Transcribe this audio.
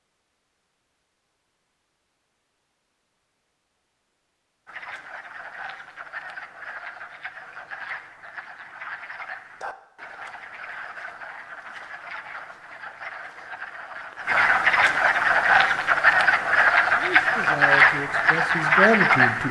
Express his gratitude to